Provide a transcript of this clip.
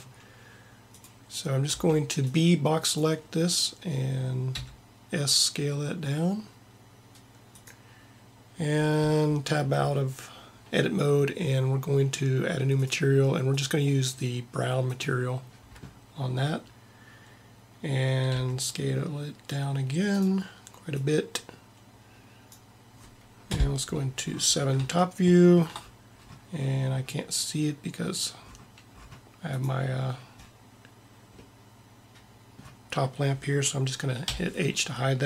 So I'm just going to B box select this and S scale that down, and tab out of edit mode, and we're going to add a new material, and we're just going to use the brown material on that and scale it down again quite a bit. And let's go into 7 top view, and I can't see it because I have my top lamp here, so I'm just going to hit H to hide that.